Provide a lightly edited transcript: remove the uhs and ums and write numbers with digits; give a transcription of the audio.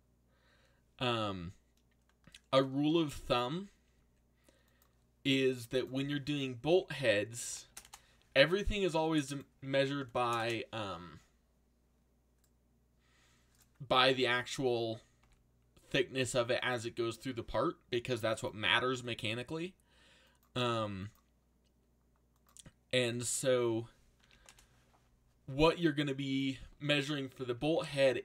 A rule of thumb is that when you're doing bolt heads, everything is always measured by the actual thickness of it as it goes through the part, because that's what matters mechanically. And so what you're going to be measuring for the bolt head